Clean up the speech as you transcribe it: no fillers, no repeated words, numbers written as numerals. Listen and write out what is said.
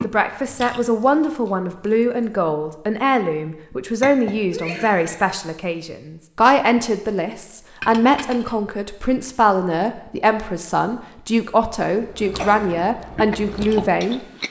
The breakfast set was a wonderful one of blue and gold, an heirloom which was only used on very special occasions. Guy entered the lists, and met and conquered Prince Faliner, the Emperor's son, Duke Otto, Dukes Ranier and Duke Louvain,